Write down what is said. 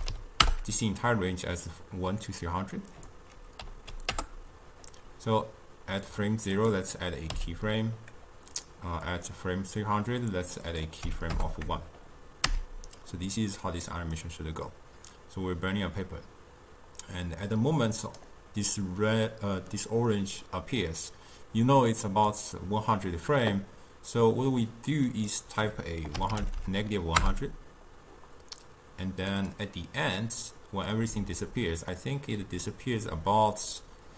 this entire range as 1 to 300. So at frame 0, let's add a keyframe. At frame 300, let's add a keyframe of 1. So this is how this animation should go. So we're burning a paper, and at the moment this this orange appears, you know it's about 100 frame. So what we do is type a -100, and then at the end, when everything disappears, I think it disappears about